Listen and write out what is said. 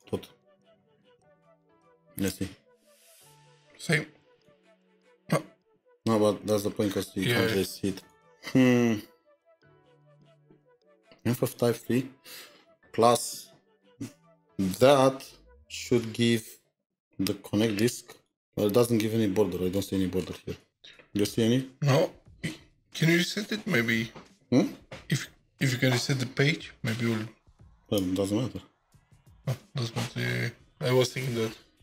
Tot. Let's see. Same. No, but that's the point because you can't really see it. F of type 3 plus that should give the connect disk. Well, it doesn't give any border. I don't see any border here. Do you see any? No. Can you reset it? Maybe. If you can reset the page, maybe we'll. Well, it doesn't matter. Oh, doesn't matter. I was thinking that.